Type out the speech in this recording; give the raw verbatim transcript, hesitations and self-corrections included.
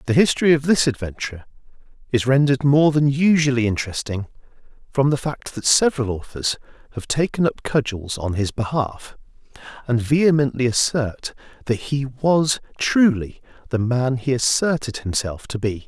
The history of this adventure is rendered more than usually interesting from the fact that several authors have taken up cudgels on his behalf and vehemently assert that he was truly the man he asserted himself to be.